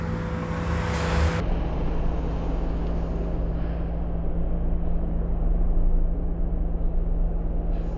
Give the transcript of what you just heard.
(no speech)